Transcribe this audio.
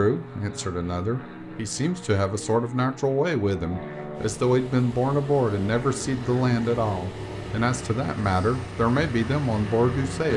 True, answered another. He seems to have a sort of natural way with him, as though he'd been born aboard and never seed the land at all. And as to that matter, there may be them on board who say